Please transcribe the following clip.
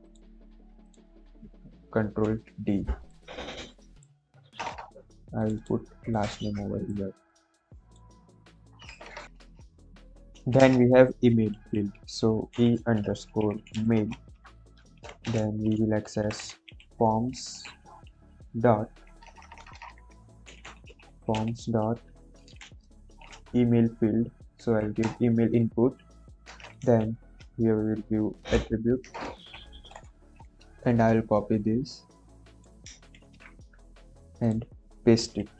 Control D. I will put last name over here. Then we have email field. So e_mail. Then we will access forms dot email field. So I'll give email input. Then here we will give attribute, and I will copy this and paste it.